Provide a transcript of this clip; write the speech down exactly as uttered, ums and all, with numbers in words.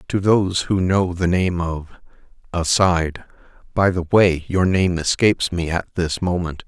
To those who know the name of aside, by the way, your name escapes me at this moment.